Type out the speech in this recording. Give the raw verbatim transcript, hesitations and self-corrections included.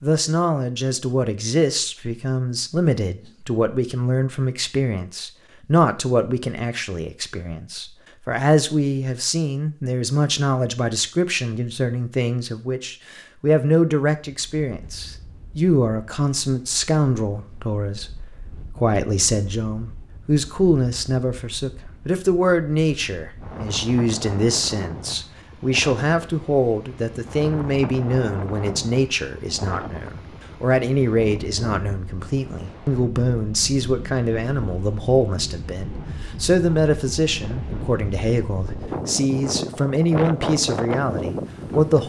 Thus, knowledge as to what exists becomes limited to what we can learn from experience, not to what we can actually experience. For as we have seen, there is much knowledge by description concerning things of which we have no direct experience. You are a consummate scoundrel, Torres, quietly said Joam, whose coolness never forsook. But if the word nature is used in this sense, we shall have to hold that the thing may be known when its nature is not known, or at any rate is not known completely. A single bone sees what kind of animal the whole must have been. So the metaphysician, according to Hegel, sees from any one piece of reality what the